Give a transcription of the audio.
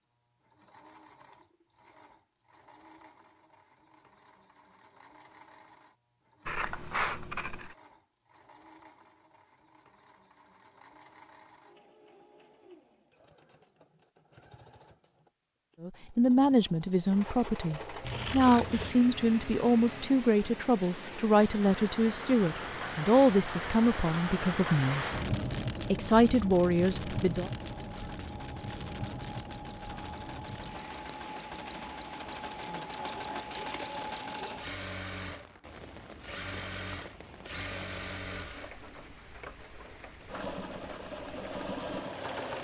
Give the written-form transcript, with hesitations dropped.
in the management of his own property. Now it seems to him to be almost too great a trouble to write a letter to his steward, and all this has come upon him because of me. Excited warriors